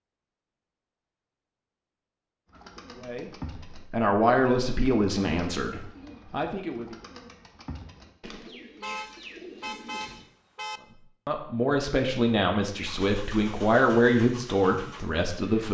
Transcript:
And our wireless appeal isn't answered. I think it would be. More especially now, Mr. Swift, to inquire where you had stored the rest of the food.